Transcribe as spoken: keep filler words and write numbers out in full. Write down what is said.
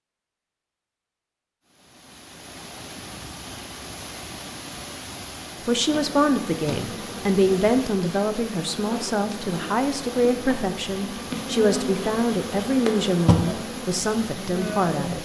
For she was fond of the game, and being bent on developing her small self to the highest degree of perfection, she was to be found at every leisure moment with some victim hard at it.